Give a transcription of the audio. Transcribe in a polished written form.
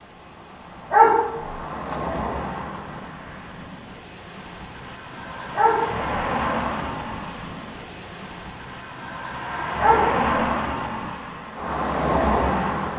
(no speech)